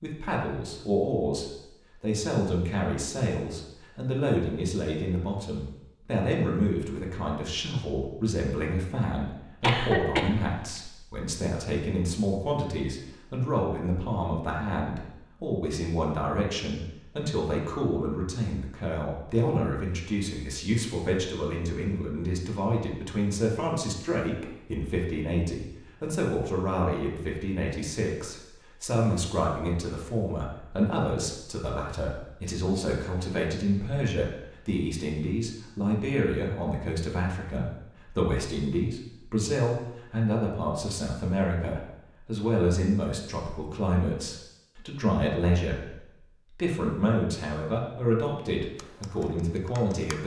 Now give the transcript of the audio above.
with paddles or oars. They seldom carry sails, and the loading is laid in the bottom. They are then removed with a kind of shovel resembling a fan and poured on mats, whence they are taken in small quantities and rolled in the palm of the hand, always in one direction, until they cool and retain the curl. The honour of introducing this useful vegetable into England is divided between Sir Francis Drake in 1580 and Sir Walter Raleigh in 1586, some ascribing it to the former and others to the latter. It is also cultivated in Persia, the East Indies, Liberia on the coast of Africa, the West Indies, Brazil and other parts of South America, as well as in most tropical climates, to dry at leisure. Different modes, however, are adopted according to the quality of